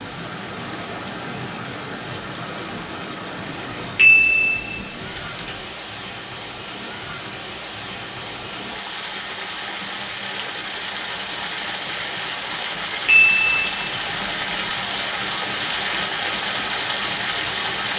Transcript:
(no speech)